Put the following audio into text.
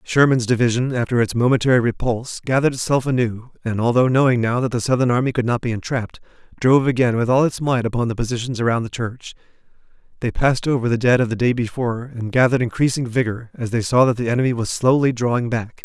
Sherman's division, after its momentary repulse, gathered itself anew, and although knowing now that the Southern army could not be entrapped, drove again with all its might upon the positions around the church. They passed over the dead of the day before, and gathered increasing vigor as they saw that the enemy was slowly drawing back.